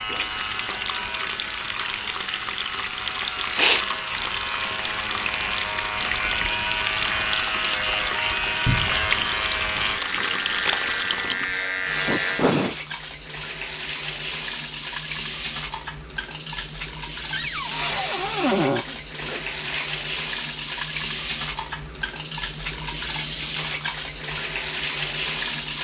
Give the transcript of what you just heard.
(no speech)